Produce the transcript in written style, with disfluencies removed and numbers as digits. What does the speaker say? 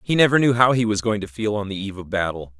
He never knew how he was going to feel on the eve of battle.